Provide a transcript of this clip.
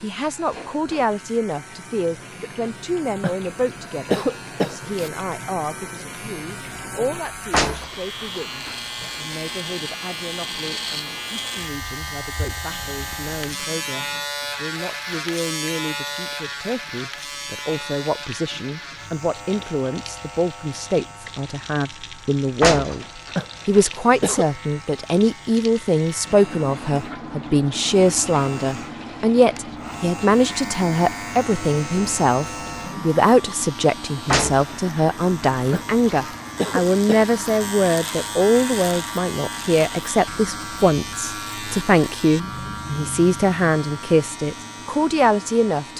He has not cordiality enough to feel that when two men are in a boat together, as he and I are because of you, all that feeling goes for wind. The neighbourhood of Adrianople and the eastern region where the great battle is now in progress will not reveal merely the future of Turkey, but also what position and what influence the Balkan states are to have in the world. He was quite certain that any evil things spoken of her had been sheer slander, and yet he had managed to tell her everything himself without subjecting himself to her undying anger. I will never say a word that all the world might not hear except this once, to thank you. And he seized her hand and kissed it. Cordiality enough to